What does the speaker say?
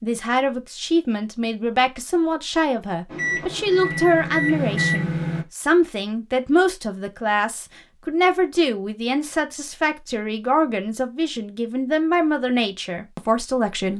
This height of achievement made Rebecca somewhat shy of her, but she looked her admiration, something that most of the class could never do with the unsatisfactory organs of vision given them by Mother Nature. Forced election.